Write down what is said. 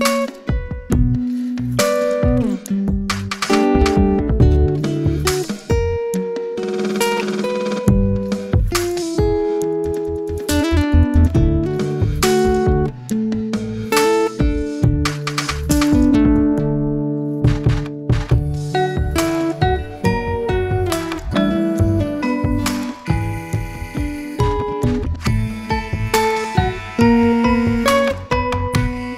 (no speech)